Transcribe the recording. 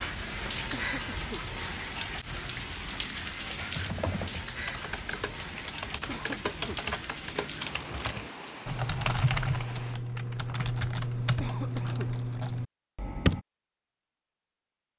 (no speech)